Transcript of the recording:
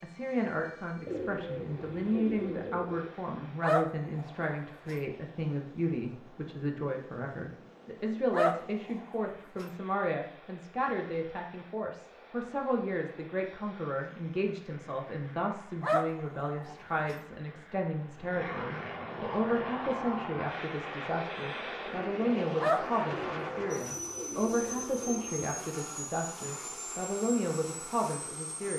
Assyrian art found expression in delineating the outward form rather than in striving to create a thing of beauty, which is a joy forever. The Israelites issued forth from Samaria and scattered the attacking force. For several years, the great conqueror engaged himself in thus subduing rebellious tribes and extending his territory. But over half a century after this disaster, Babylonia was a province of Assyria.